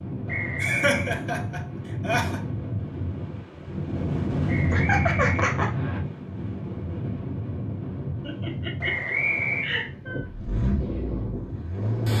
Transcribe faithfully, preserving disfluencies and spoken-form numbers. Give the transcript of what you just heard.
(no speech)